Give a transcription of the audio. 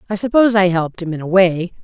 I suppose I helped him in a way.